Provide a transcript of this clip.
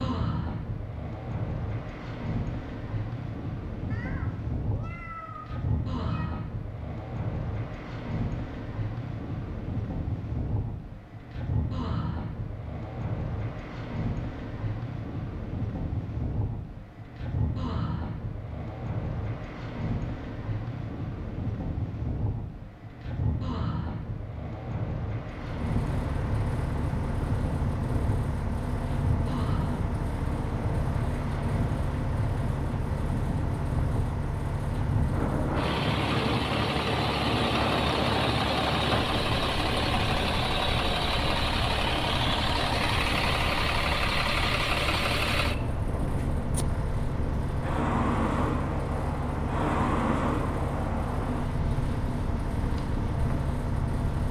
(no speech)